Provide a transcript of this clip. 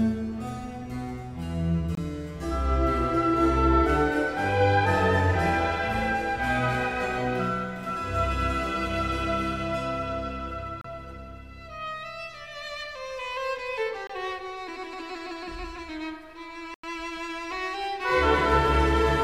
(no speech)